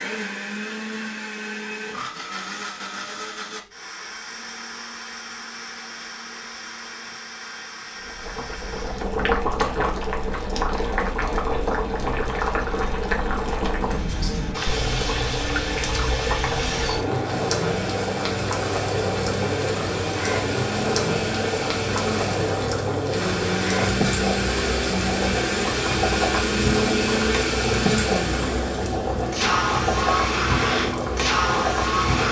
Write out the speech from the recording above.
(no speech)